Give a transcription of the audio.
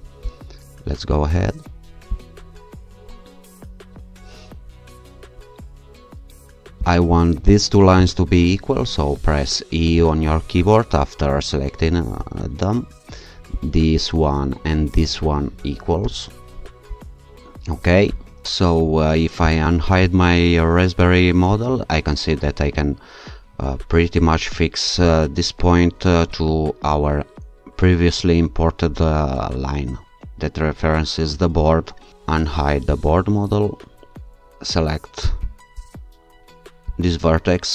Let's go ahead. I want these two lines to be equal, so press E on your keyboard after selecting them. This one and this one equals. Okay, so if I unhide my Raspberry model, I can see that I can pretty much fix this point to our previously imported line that references the board. Unhide the board model, select this vertex